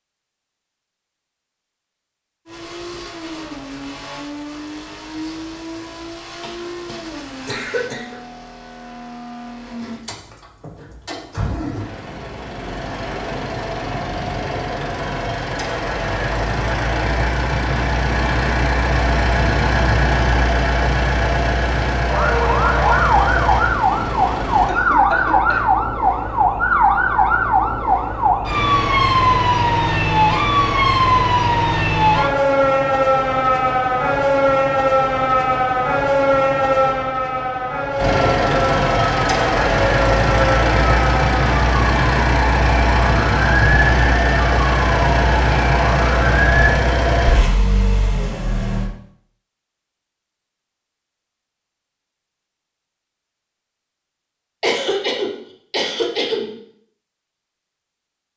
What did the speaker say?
(no speech)